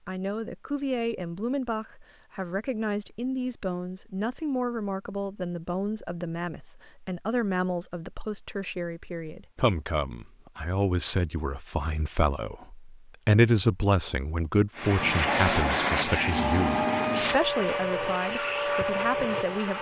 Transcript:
I know that Cuvier and Blumenbach have recognized in these bones nothing more remarkable than the bones of the mammoth and other mammals of the post-tertiary period. Come, I always said you were a fine fellow, and it is a blessing when good fortune happens for such as you. Especially, I replied, if it happens that we have